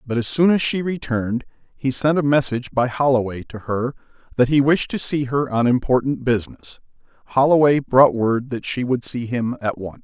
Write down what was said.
But as soon as she returned, he sent a message by Holloway to her that he wished to see her on important business. Holloway brought word that she would see him at once.